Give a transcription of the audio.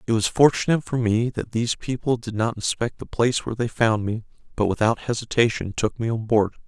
It was fortunate for me that these people did not inspect the place where they found me, but without hesitation took me on board.